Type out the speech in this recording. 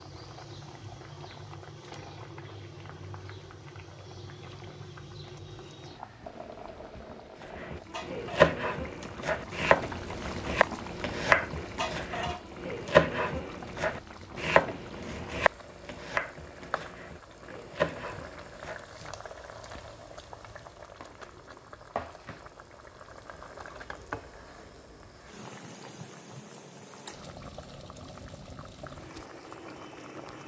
(no speech)